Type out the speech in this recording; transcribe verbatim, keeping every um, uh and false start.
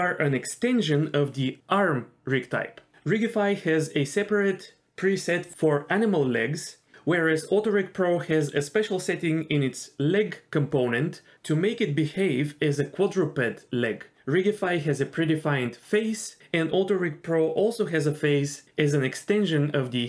are an extension of the arm rig type. Rigify has a separate preset for animal legs, whereas Autorig Pro has a special setting in its leg component to make it behave as a quadruped leg. Rigify has a predefined face, and Autorig Pro also has a face as an extension of the